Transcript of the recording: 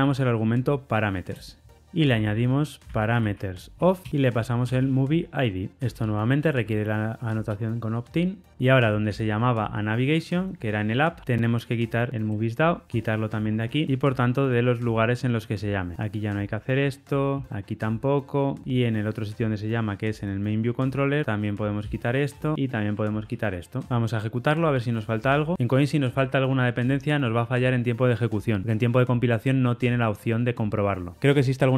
Damos el argumento parameters y le añadimos parameters of y le pasamos el movie ID. Esto nuevamente requiere la anotación con opt-in. Y ahora donde se llamaba a navigation, que era en el app, tenemos que quitar el movies DAO, quitarlo también de aquí y por tanto de los lugares en los que se llame. Aquí ya no hay que hacer esto, aquí tampoco, y en el otro sitio donde se llama, que es en el main view controller, también podemos quitar esto y también podemos quitar esto. Vamos a ejecutarlo a ver si nos falta algo. En Koin, si nos falta alguna dependencia, nos va a fallar en tiempo de ejecución, porque en tiempo de compilación no tiene la opción de comprobarlo. Creo que existe alguna